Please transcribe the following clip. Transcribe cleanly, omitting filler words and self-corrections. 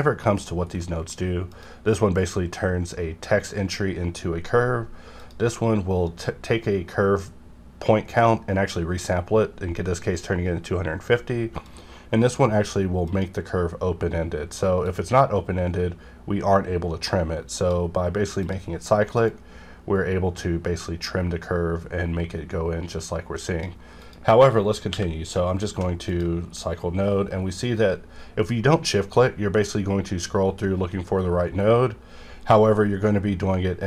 Whenever it comes to what these notes do, this one basically turns a text entry into a curve. This one will take a curve point count and actually resample it, in this case turning it into 250. And this one actually will make the curve open-ended. So if it's not open-ended, we aren't able to trim it. So by basically making it cyclic, we're able to basically trim the curve and make it go in just like we're seeing. However, let's continue. So I'm just going to cycle node, and we see that if you don't shift click, you're basically going to scroll through looking for the right node. However, you're going to be doing it